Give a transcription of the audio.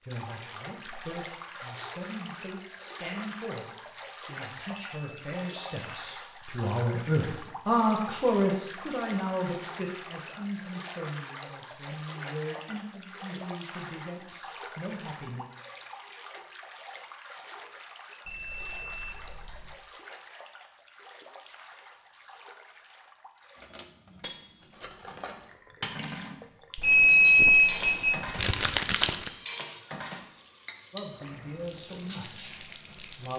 Turn back right foot and steady gait standing forth. We must teach her fair steps to our earth. Ah, Chloris, could I now but sit as unconcerned as when you were infant Natalie could do yet, no happiness. Love thee, dear, so much. Love